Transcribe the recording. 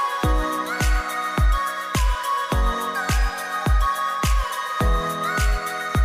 (no speech)